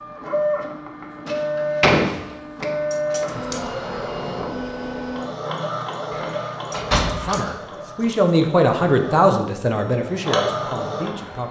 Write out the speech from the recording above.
Summer. We shall need quite 100,000 to send our beneficiaries to Palm Beach and